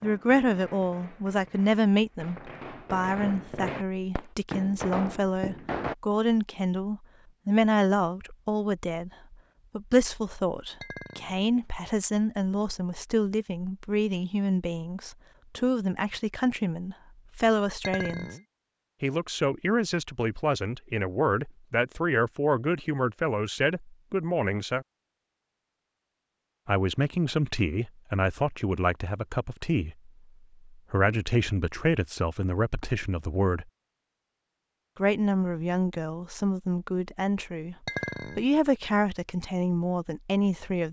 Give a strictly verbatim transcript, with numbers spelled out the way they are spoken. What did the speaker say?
The regret of it all was I could never meet them. Byron, Thackeray, Dickens, Longfellow, Gordon, Kendall, the men I loved, all were dead. But blissful thought! Cain, Patterson, and Lawson were still living, breathing human beings, two of them actually countrymen, fellow Australians. He looked so irresistibly pleasant, in a word, that three or four good-humoured fellows said, "Good morning, sir." "I was making some tea, and I thought you would like to have a cup of tea." Her agitation betrayed itself in the repetition of the word. "Great number of young girls, some of them good and true. But you have a character containing more than any three of